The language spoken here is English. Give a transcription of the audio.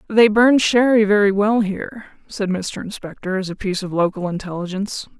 "They burn sherry very well here," said Mr. Inspector as a piece of local intelligence.